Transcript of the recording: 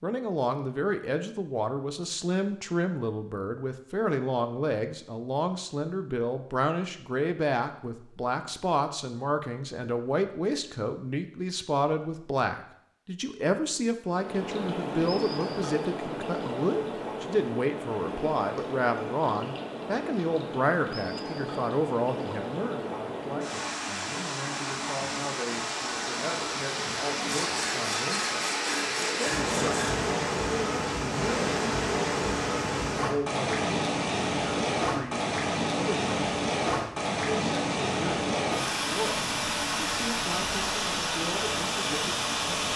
Running along the very edge of the water was a slim, trim little bird with fairly long legs, a long, slender bill, brownish-gray back with black spots and markings, and a white waistcoat neatly spotted with black. "Did you ever see a flycatcher with a bill that looked as if it could cut wood?" She didn't wait for a reply, but rattled on. Back in the old briar patch, Peter thought over all he had learned about flycatchers.